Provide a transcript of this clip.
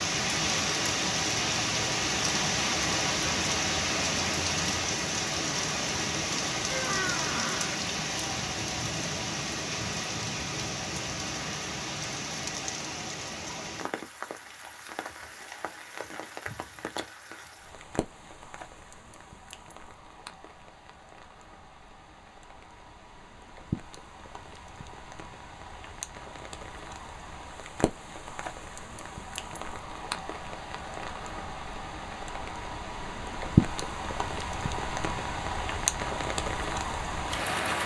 (no speech)